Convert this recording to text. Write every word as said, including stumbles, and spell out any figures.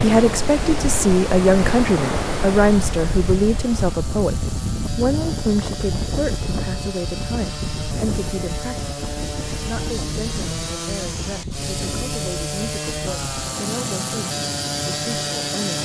He had expected to see a young countryman, a rhymester who believed himself a poet, one with whom she could flirt to pass away the time, and could keep in practice. Not this gentleman with air and dress, with a cultivated musical voice, the noble face, the truthful, earnest